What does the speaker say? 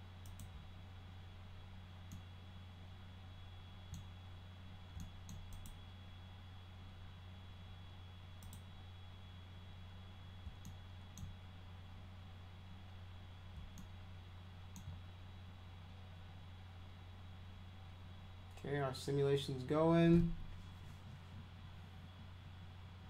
Okay, our simulation's going.